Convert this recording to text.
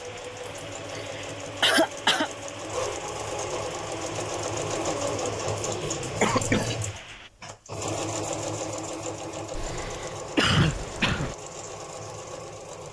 (no speech)